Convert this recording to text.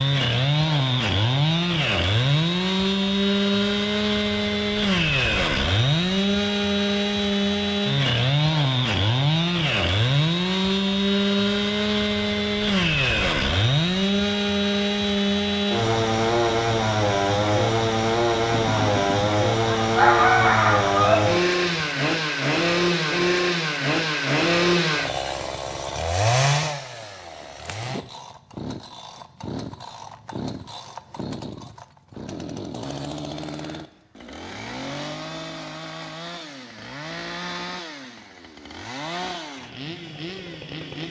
(no speech)